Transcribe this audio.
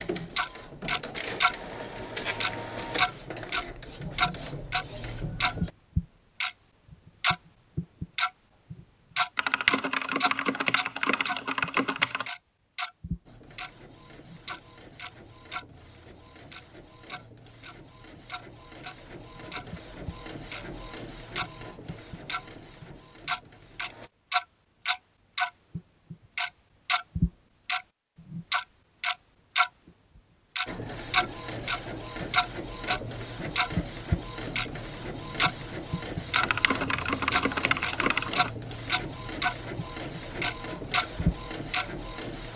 (no speech)